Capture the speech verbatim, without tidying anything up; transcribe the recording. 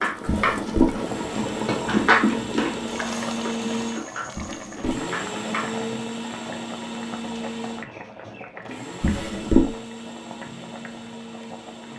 (no speech)